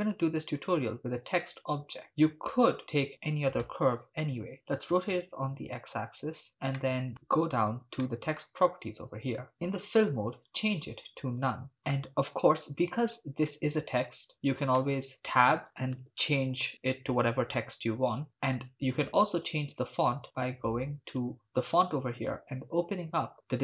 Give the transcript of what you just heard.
I'm going to do this tutorial with a text object. You could take any other curve anyway. Let's rotate it on the x-axis and then go down to the text properties over here. In the fill mode, change it to none. And of course, because this is a text, you can always tab and change it to whatever text you want. And you can also change the font by going to the font over here and opening up the